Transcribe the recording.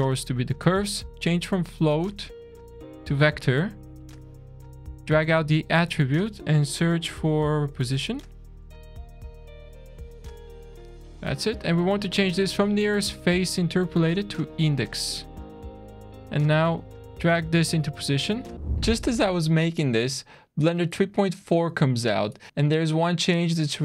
yours to be the curves. Change from float to vector. Drag out the attribute and search for position. That's it. And we want to change this from nearest face interpolated to index. And now drag this into position. Just as I was making this, Blender 3.4 comes out, and there's one change that's